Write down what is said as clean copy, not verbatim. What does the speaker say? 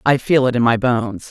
I feel it in my bones.